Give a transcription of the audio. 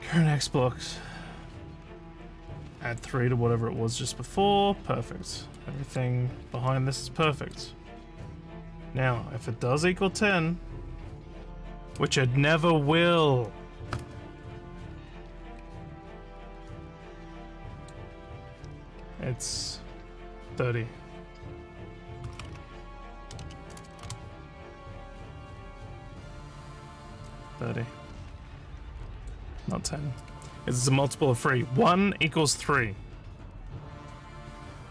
Current Xbox. Add 3 to whatever it was just before. Perfect. Everything behind this is perfect. Now, if it does equal 10, which it never will. It's 30. Not 10. It's a multiple of 3. 1 equals 3.